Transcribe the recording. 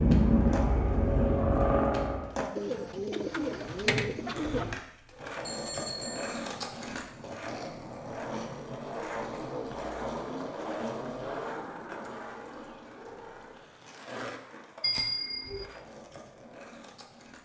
(no speech)